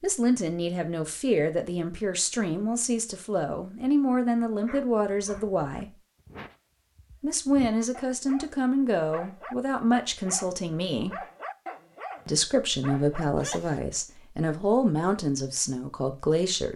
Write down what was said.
Miss Linton need have no fear that the impure stream will cease to flow, any more than the limpid waters of the Wye. Miss Wynne is accustomed to come and go, without much consulting me. Description of a palace of ice, and of whole mountains of snow called glaciers.